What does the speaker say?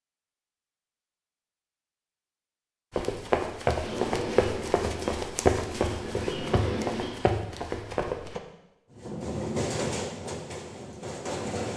(no speech)